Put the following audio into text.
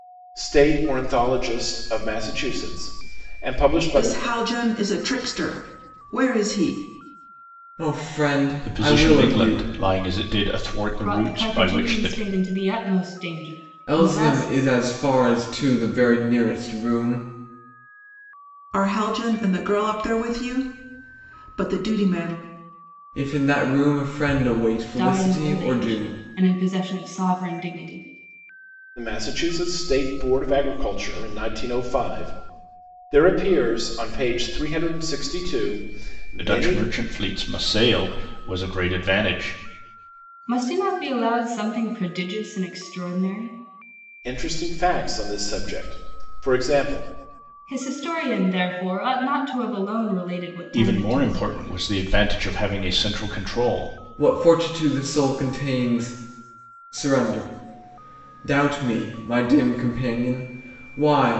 State Ornithologist of Massachusetts, and published by... This Haljan is a trickster. Where is he? Oh, friend, the position of England, lying as it did athwart the route by which the... into the utmost danger. Elysium is as far as to the very nearest room. Are Haljan and the girl up there with you? But the duty man... If in that room a friend awaits felicity or doom. And in possession of sovereign dignity. The Massachusetts State Board of Agriculture in 1905, there appears on page 362... The Dutch merchant fleets must sail was a great advantage. Must he not be allowed something prodigious and extraordinary? Interesting facts on this subject. For example... His historian, therefore, ought not to have alone related what... Even more important was the advantage of having a central control. What fortitude the soul contains. Surrender. Doubt me, my dim companion. Why,